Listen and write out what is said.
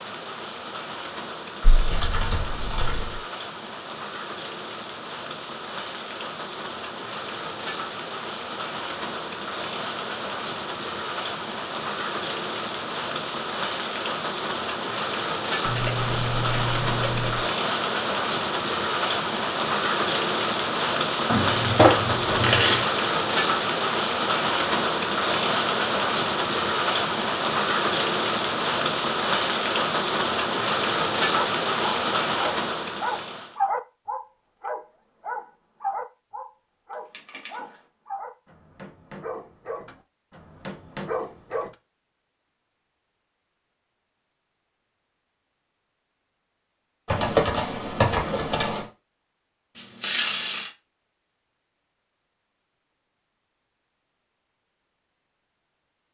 (no speech)